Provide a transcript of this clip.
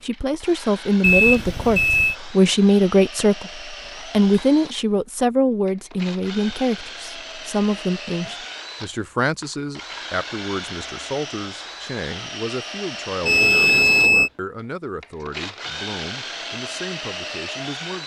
She placed herself in the middle of the court, where she made a great circle, and within it she wrote several words in Arabian characters, some of them ancient. Mr. Francis's, afterwards Mr. Salter's, Chang was a field trial winner of this color. Another authority, Bloom, in the same publication was more